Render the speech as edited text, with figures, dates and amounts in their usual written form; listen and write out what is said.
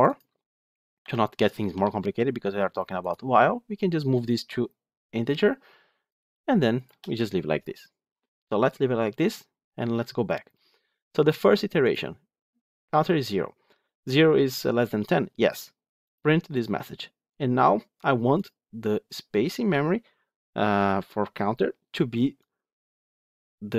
Or to not get things more complicated because we are talking about while, we can just move this to integer and then we just leave it like this. So let's leave it like this and let's go back. So the first iteration, counter is 0. 0 is less than 10, yes. Print this message. And now I want the space in memory for counter to be